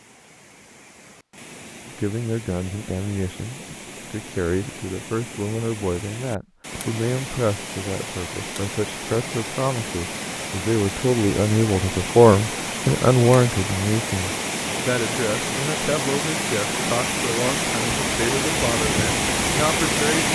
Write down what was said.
giving their guns and ammunition to carry to the first woman or boy they met, who they impressed for that purpose by such threats or promises as they were totally unable to perform and unwarranted in making. That address, in a tableau of his guest, talked for a long time of the fate of the fatherland, and offered very